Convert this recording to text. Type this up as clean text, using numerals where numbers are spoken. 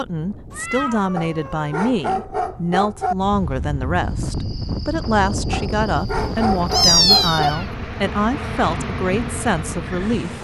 Wotan, still dominated by me, knelt longer than the rest, but at last she got up and walked down the aisle, and I felt a great sense of relief